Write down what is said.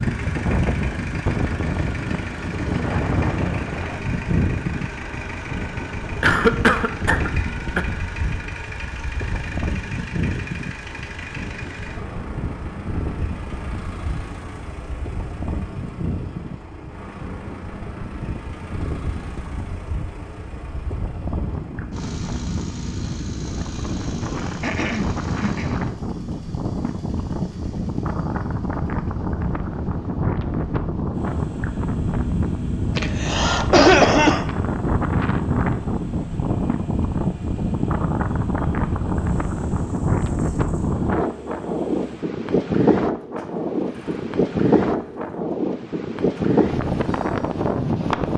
(no speech)